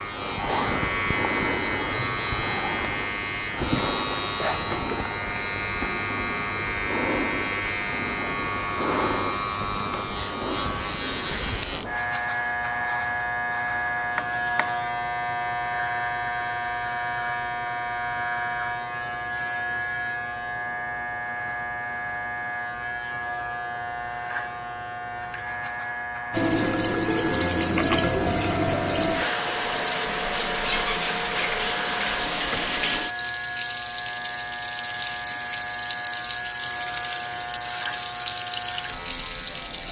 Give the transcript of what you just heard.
(no speech)